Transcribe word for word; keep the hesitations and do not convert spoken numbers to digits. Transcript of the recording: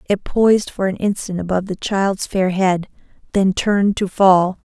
It poised for an instant above the child's fair head, then turned to fall.